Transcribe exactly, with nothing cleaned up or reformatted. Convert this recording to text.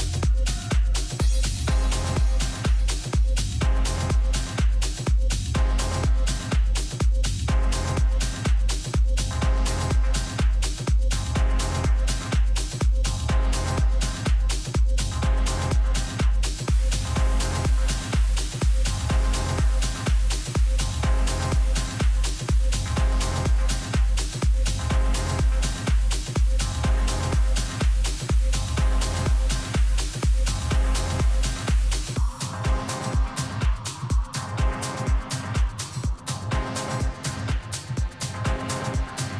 (no speech)